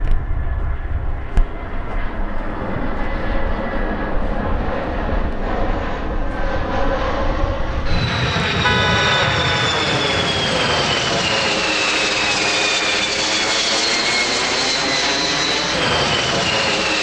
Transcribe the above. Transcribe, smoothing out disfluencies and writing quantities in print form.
(no speech)